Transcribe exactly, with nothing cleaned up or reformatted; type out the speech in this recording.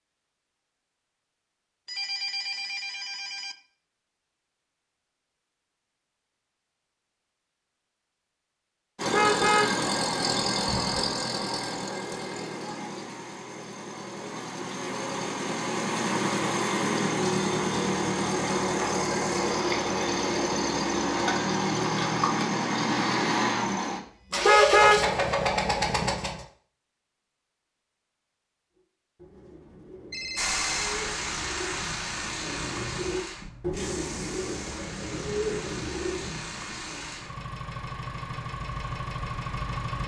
(no speech)